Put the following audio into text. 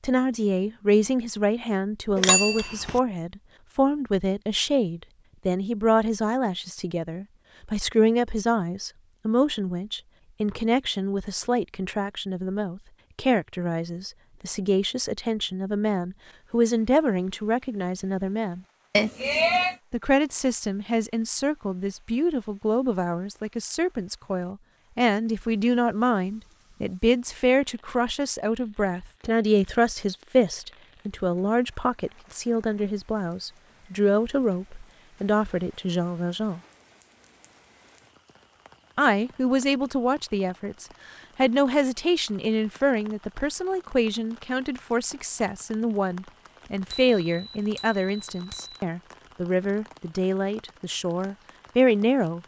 Thénardier, raising his right hand to a level with his forehead, formed with it a shade. Then he brought his eyelashes together by screwing up his eyes, a motion which, in connection with a slight contraction of the mouth, characterizes the sagacious attention of a man who is endeavoring to recognize another man. The credit system has encircled this beautiful globe of ours like a serpent's coil, and, if we do not mind, it bids fair to crush us out of breath. Thénardier thrust his fist into a large pocket concealed under his blouse, drew out a rope, and offered it to Jean Valjean. I, who was able to watch the efforts, had no hesitation in inferring that the personal equation counted for success in the one and failure in the other instance. The river, the daylight, the shore, very narrow,